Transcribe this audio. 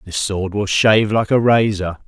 The sword will shave like a razor.